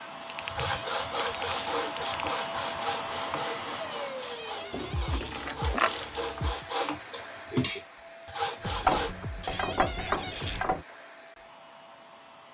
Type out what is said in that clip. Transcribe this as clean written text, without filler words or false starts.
(no speech)